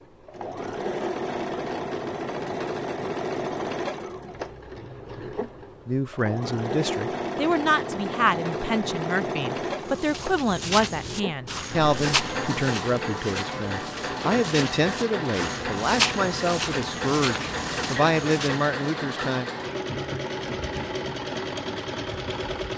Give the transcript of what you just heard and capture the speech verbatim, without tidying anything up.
New friends in the district. They were not to be had in Pension Murphy, but their equivalent was at hand. Calvin, he turned abruptly toward his friend. I have been tempted of late to lash myself with a scourge. If I had lived in Martin Luther's time...